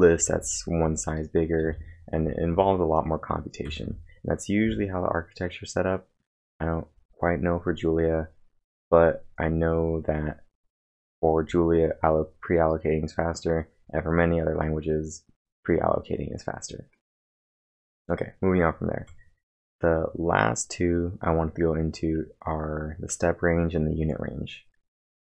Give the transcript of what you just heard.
list that's one size bigger, and it involves a lot more computation. And that's usually how the architecture is set up. I don't quite know for Julia, but I know that for Julia, pre-allocating is faster, and for many other languages, pre-allocating is faster. Okay, moving on from there. The last two I want to go into are the step range and the unit range.